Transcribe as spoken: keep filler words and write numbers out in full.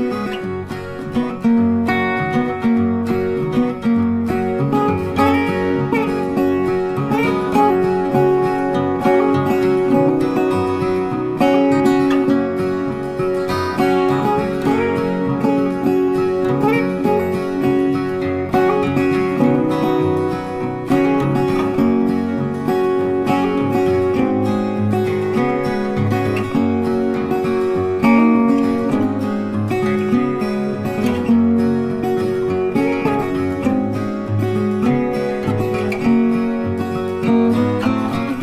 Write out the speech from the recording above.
(no speech)